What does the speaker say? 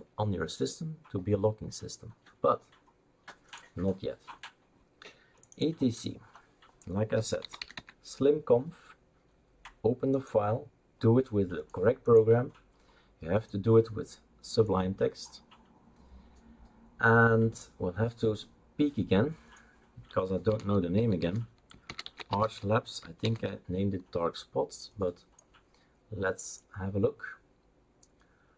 on your system to be a locking system, but not yet. etc, like I said, slimconf, open the file, do it with the correct program. You have to do it with Sublime Text, and we'll have to speak again because I don't know the name again. Arch Labs, I think I named it Dark Spots, but let's have a look.